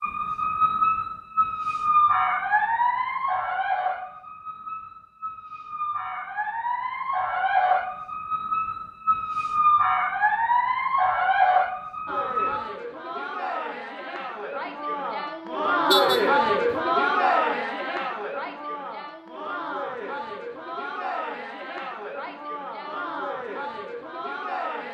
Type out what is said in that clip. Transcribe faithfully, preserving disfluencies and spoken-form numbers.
(no speech)